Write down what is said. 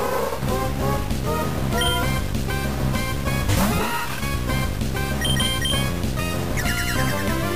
(no speech)